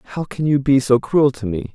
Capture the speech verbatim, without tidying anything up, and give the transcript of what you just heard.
How can you be so cruel to me?